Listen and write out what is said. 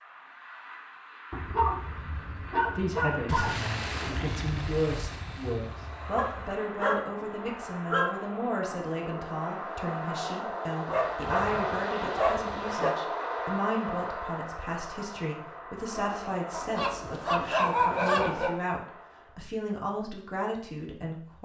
These habits will continue worse and worse. Well, better bread over the mixen than over the moor, said Leventhal, turning his sheep, and the eye regarded its present usage. The mind dwelt upon its past history, with a satisfied sense of functional continuity throughout, a feeling almost of gratitude and